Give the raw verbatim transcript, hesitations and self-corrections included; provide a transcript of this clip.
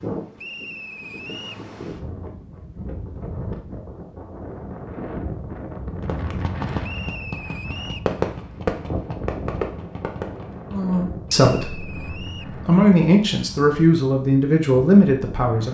Sell it. Among the ancients, the refusal of the individual limited the powers of